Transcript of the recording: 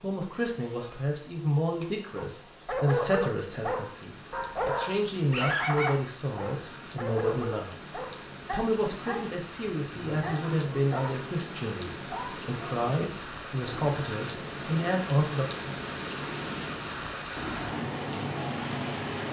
The form of christening was perhaps even more ludicrous than the satirist had conceived, but strangely enough nobody saw it, and nobody laughed. Tommy was christened as seriously as he would have been under Christian leave, and cried, he was comforted, and he asked Orthodox